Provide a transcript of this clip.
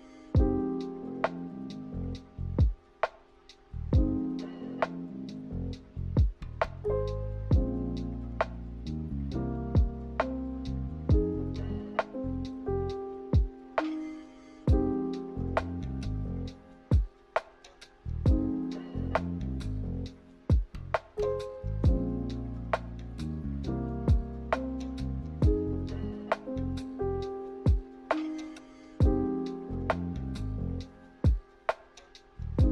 (no speech)